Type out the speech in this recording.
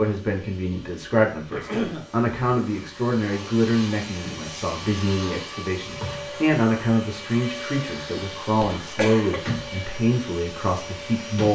what has been convenient to describe them first, on account of the extraordinary glittering mechanism I saw busy in the excavation, and on account of the strange creatures that were crawling slowly and painfully across the heaped mold